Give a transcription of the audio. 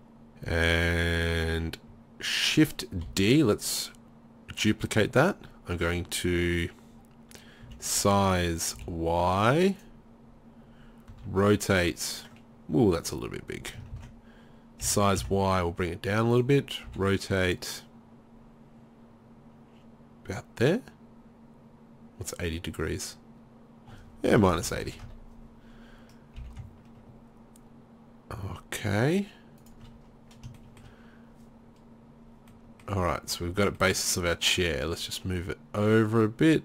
And Shift D, let's duplicate that. I'm going to size Y, rotate, ooh, that's a little bit big. Size Y, we'll bring it down a little bit, rotate about there. What's 80 degrees? Yeah, minus 80. Okay. Alright, so we've got a basis of our chair. Let's just move it over a bit.